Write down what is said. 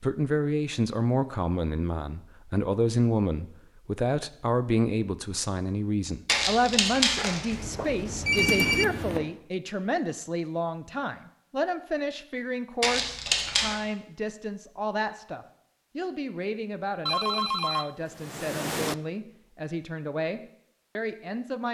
Certain variations are more common in man and others in woman, without our being able to assign any reason. 11 months in deep space is a tremendously long time. Let him finish figuring course, time, distance, all that stuff. You'll be raving about another one tomorrow, Destin said unwillingly as he turned away. Very ends of my